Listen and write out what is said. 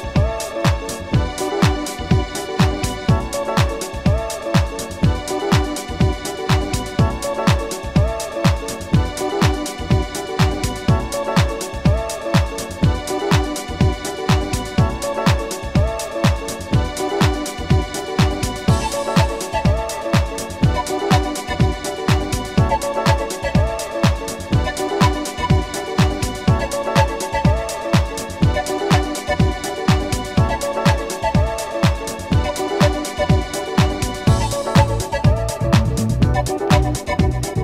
(no speech)